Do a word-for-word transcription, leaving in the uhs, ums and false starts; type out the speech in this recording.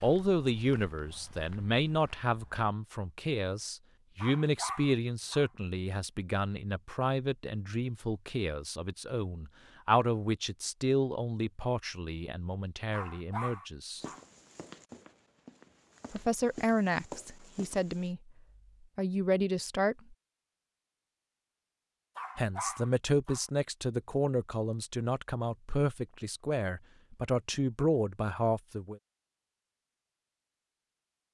Although the universe, then, may not have come from chaos, human experience certainly has begun in a private and dreamful chaos of its own, out of which it still only partially and momentarily emerges. "Professor Aronnax," he said to me, "are you ready to start?" Hence, the metopes next to the corner columns do not come out perfectly square, but are too broad by half the width.